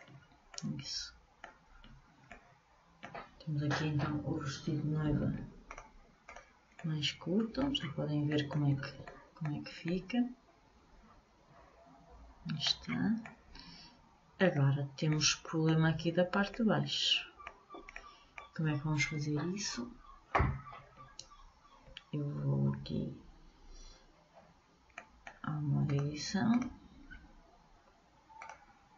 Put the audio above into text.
Isso. Temos aqui então o vestido de noiva mais curto, já podem ver como é que fica. Aí está. Agora temos o problema aqui da parte de baixo. Como é que vamos fazer isso? Eu vou aqui a uma edição.